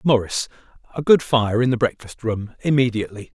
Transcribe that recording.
Morris, a good fire in the breakfast room immediately.